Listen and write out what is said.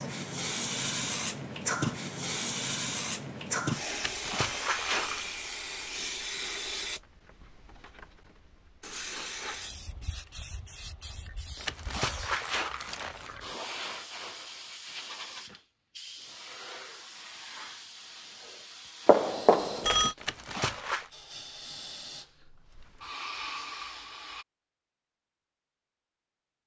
(no speech)